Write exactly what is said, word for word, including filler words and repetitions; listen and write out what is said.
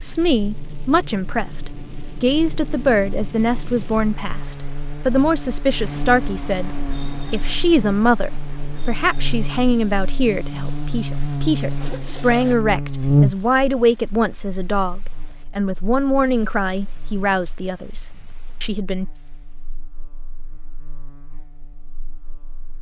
Smee, much impressed, gazed at the bird as the nest was borne past, but the more suspicious Starkey said, "If she's a mother, perhaps she's hanging about here to help Peter." Peter sprang erect, as wide awake at once as a dog, and with one warning cry he roused the others. She had been